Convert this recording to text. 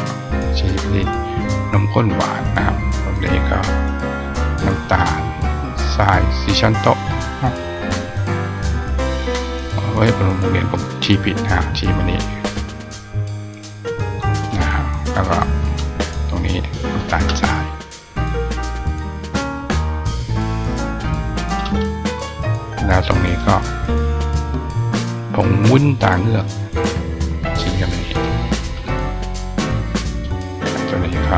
ชีสนี่นมข้นหวานนะครับตรงนี้ก็น้ำตาลทราย4 ช้อนโต๊ะไว้โรงเรียนผมชี้ผิดนะครับชี้มานี้นะครับแล้วก็ตรงนี้น้ำตาลทรายแล้วตรงนี้ก็ผงวุ้นตาเงือกชี้กันนี้ตัวนี้ก็